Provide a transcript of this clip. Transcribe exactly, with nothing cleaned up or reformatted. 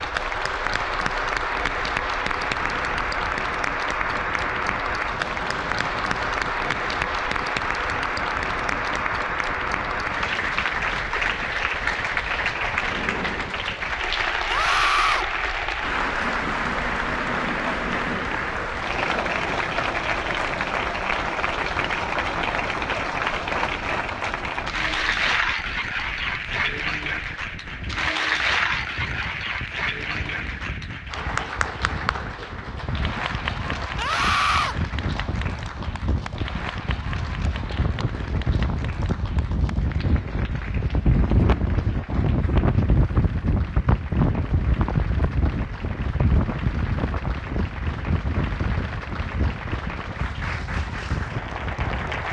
(no speech)